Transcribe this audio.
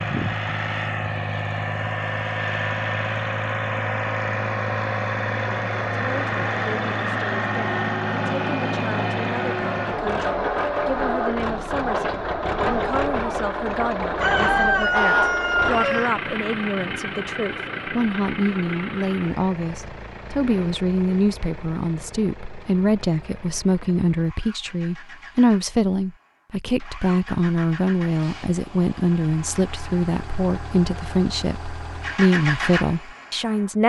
Her godmother instead of her aunt, brought her up in ignorance of the truth. One hot evening, late in August, Toby was reading the newspaper on the stoop, and Red Jacket was smoking under a peach tree, and I was fiddling. I kicked back on our gunwale as it went under and slipped through that port into the French ship, me and my fiddle. Shines